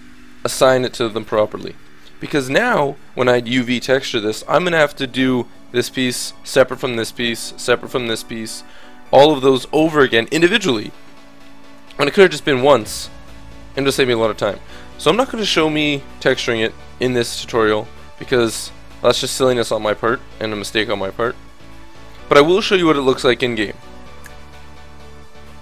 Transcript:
assign it to them properly. Because now, when I UV texture this, I'm going to have to do this piece separate from this piece, separate from this piece, all of those over again individually. When it could have just been once, and just save me a lot of time. So I'm not going to show me texturing it in this tutorial, because that's just silliness on my part, and a mistake on my part. But I will show you what it looks like in game.